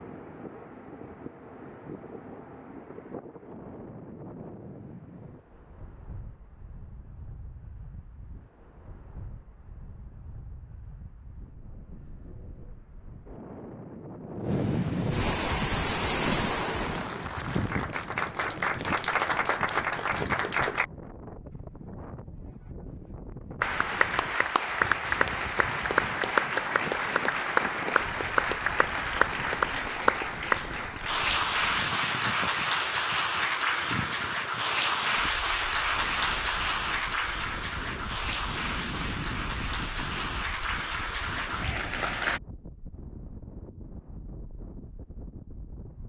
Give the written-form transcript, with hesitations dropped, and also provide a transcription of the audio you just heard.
(no speech)